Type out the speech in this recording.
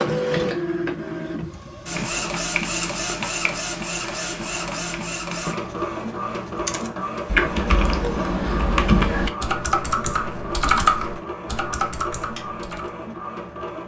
(no speech)